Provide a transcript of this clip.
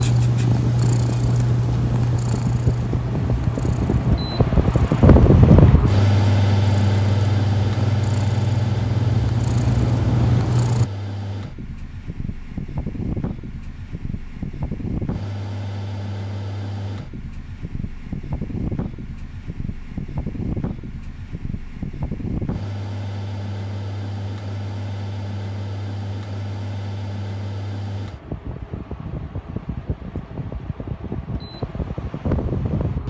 (no speech)